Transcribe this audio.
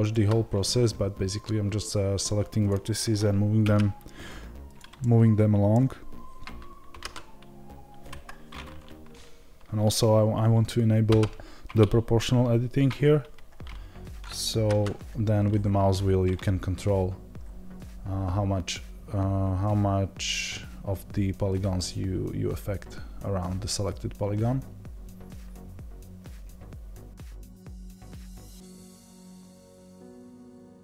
the whole process, but basically I'm just selecting vertices and moving them along. And also I want to enable the proportional editing here, so then with the mouse wheel you can control how much of the polygons you affect around the selected polygon.